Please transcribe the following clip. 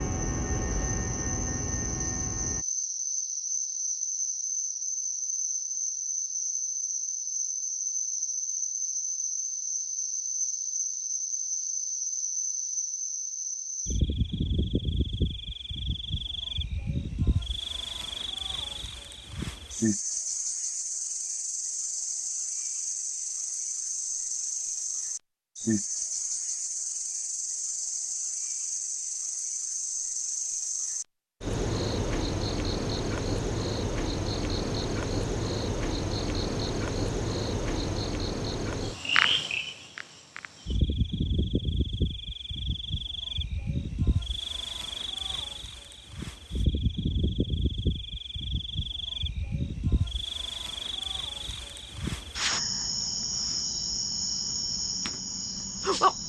(no speech)